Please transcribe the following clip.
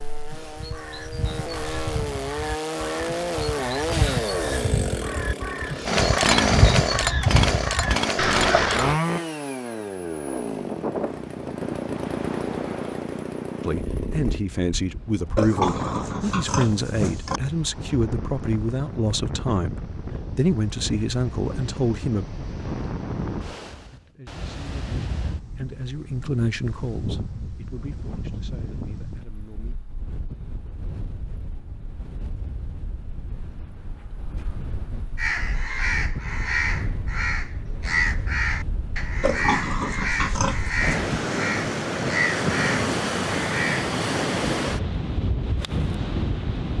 And he fancied, with approval. With his friend's aid, Adam secured the property without loss of time. Then he went to see his uncle and told him and as your inclination calls, it would be foolish to say that neither Adam nor me...